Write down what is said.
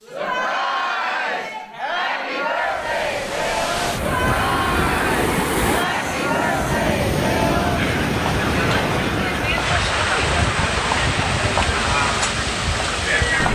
(no speech)